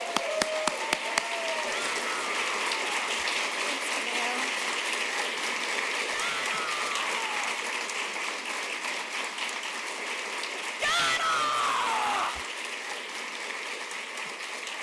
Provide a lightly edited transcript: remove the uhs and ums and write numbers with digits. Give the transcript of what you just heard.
(no speech)